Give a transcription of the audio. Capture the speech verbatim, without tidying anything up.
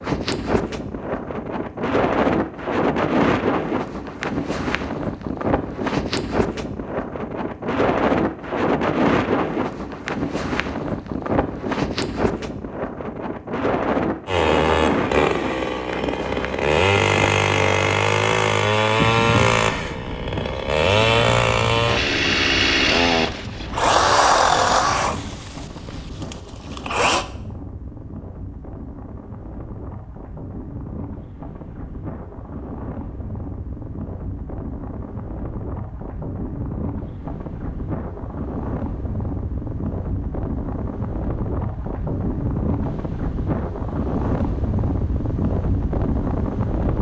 (no speech)